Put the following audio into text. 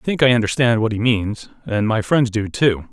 think I understand what he means, and my friends do too.